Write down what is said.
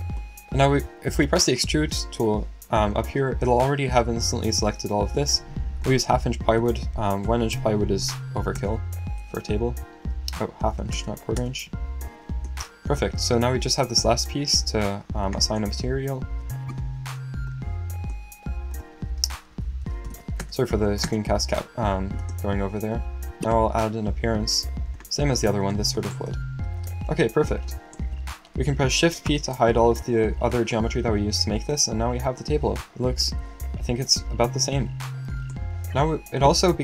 Now if we press the extrude tool up here, it'll already have instantly selected all of this. We'll use 1/2 inch plywood. 1 inch plywood is overkill for a table. Oh, 1/2 inch, not 1/4 inch. Perfect, so now we just have this last piece to assign a material. Sorry for the screencast cap going over there. Now I'll add an appearance, same as the other one, this sort of wood. Okay, perfect. We can press Shift P to hide all of the other geometry that we used to make this, and now we have the table. It looks, I think it's about the same. Now it also